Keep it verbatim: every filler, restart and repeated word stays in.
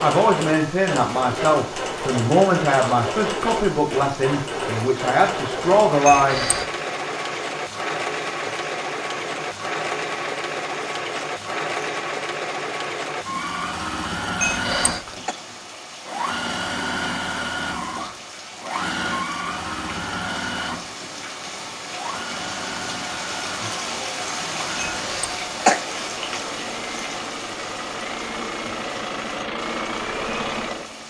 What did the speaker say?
I've always maintained that myself from the moment I had my first copybook lesson in which I had to draw the line.